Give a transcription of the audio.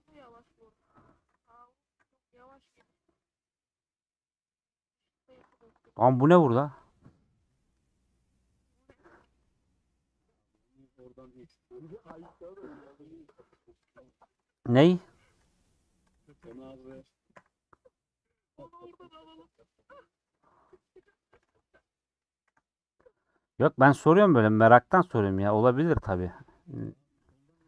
Yavaş vur. Yavaş git. Ama bu ne burada? Ney? Yok ben soruyorum böyle meraktan soruyorum ya. Olabilir tabii.